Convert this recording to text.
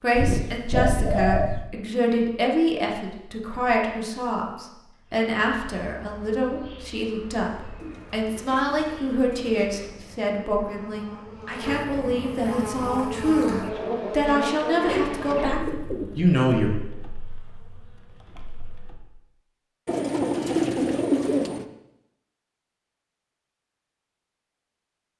Grace and Jessica exerted every effort to quiet her sobs, and after a little she looked up, and smiling through her tears, said brokenly, "I can't believe that it's all true, that I shall never have to go back." You know you're...